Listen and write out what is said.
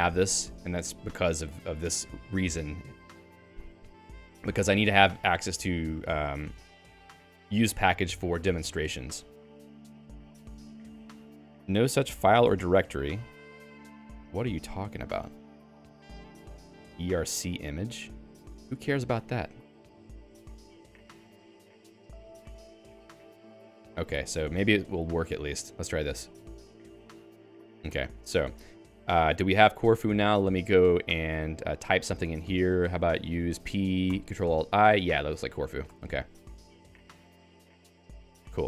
have this, and that's because of this reason. Because I need to have access to use package for demonstrations. No such file or directory. What are you talking about? ERC image? Who cares about that? Okay, so maybe it will work at least. Let's try this. Okay, so do we have Corfu now? Let me go and type something in here. How about use P, Control-Alt-I? Yeah, that looks like Corfu. Okay.